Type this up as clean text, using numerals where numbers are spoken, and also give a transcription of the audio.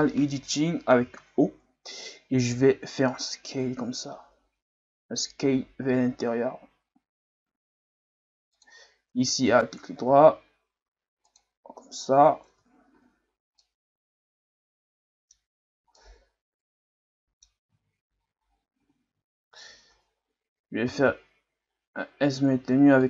editing avec O et je vais faire un scale comme ça, un scale vers l'intérieur. Ici avec le clic droit, comme ça. Je vais faire un S maintenu avec